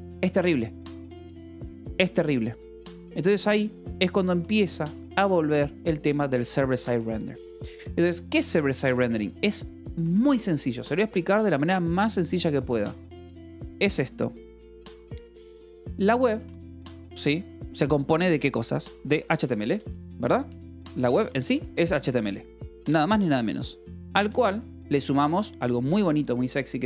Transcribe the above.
Es terrible. Es terrible. Entonces ahí es cuando empieza a volver el tema del server-side render. Entonces, ¿qué es server-side rendering? Es muy sencillo. Se lo voy a explicar de la manera más sencilla que pueda. Es esto. La web, ¿sí?, se compone de ¿qué cosas? De HTML, ¿verdad? La web en sí es HTML. Nada más ni nada menos. Al cual le sumamos algo muy bonito, muy sexy, que